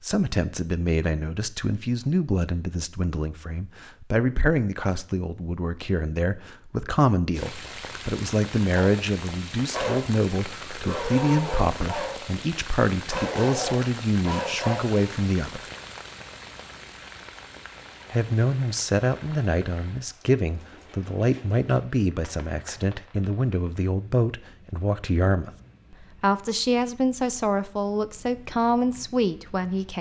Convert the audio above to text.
Some attempts had been made, I noticed, to infuse new blood into this dwindling frame by repairing the costly old woodwork here and there with common deal, but it was like the marriage of a reduced old noble to a plebeian pauper, and each party to the ill-assorted union shrunk away from the other. I have known him set out in the night on misgiving that the light might not be, by some accident, in the window of the old boat, and walk to Yarmouth. After she has been so sorrowful, looked so calm and sweet when he came.